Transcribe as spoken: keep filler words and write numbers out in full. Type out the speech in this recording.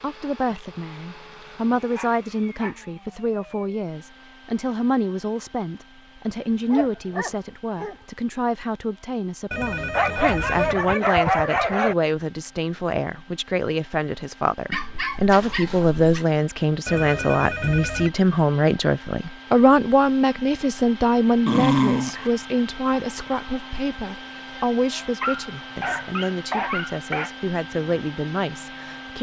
After the birth of Mary, her mother resided in the country for three or four years, until her money was all spent and her ingenuity was set at work to contrive how to obtain a supply. The prince, after one glance at it, turned away with a disdainful air, which greatly offended his father. And all the people of those lands came to Sir Lancelot, and received him home right joyfully. Around one magnificent diamond necklace was entwined a scrap of paper, on which was written this, and then the two princesses, who had so lately been mice,